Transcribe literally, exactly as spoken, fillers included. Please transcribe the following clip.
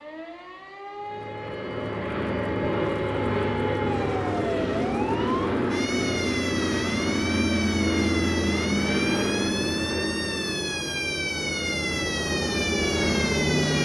(no speech)